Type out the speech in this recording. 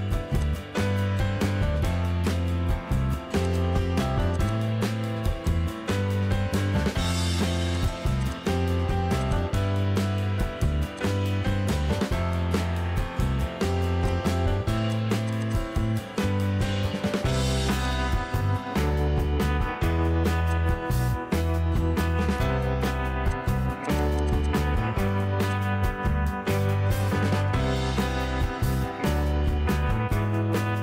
(no speech)